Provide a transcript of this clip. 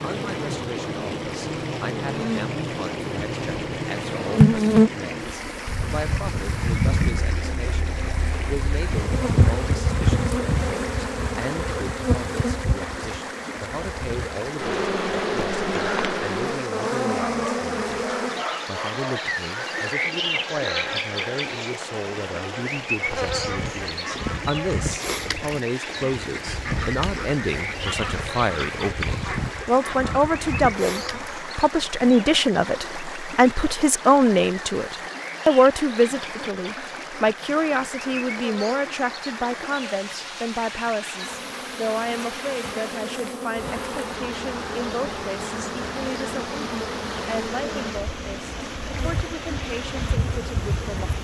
On my restoration office, I'm having ample fun to extract extra old reds. My profit through industrious anticipation will enable me to all the suspicions of employers and create progress in the acquisition. The father paid all the bills of curiosity and made me a liberal allowance for my age. My father looked at me as if he would inquire of my very inward soul whether I really did possess human feelings. On this, the Polonaise closes, an odd ending for such a fiery opening. Walt went over to Dublin, published an edition of it, and put his own name to it. If I were to visit Italy, my curiosity would be more attracted by convents than by palaces, though I am afraid that I should find expectation in both places equally disappointing, and life in both places supported with impatience and fitted with reluctance.